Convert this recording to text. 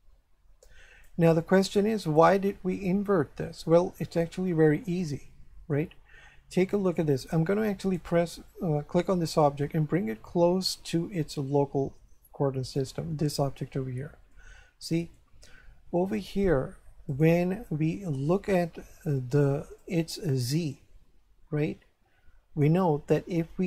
Now the question is, why did we invert this? Well, it's actually very easy, right? Take a look at this. I'm going to actually click on this object and bring it close to its local coordinate system, this object over here. See, over here, when we look at its z, right, we know that if we